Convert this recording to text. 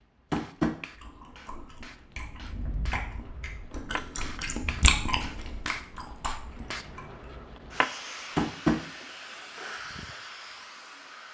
(no speech)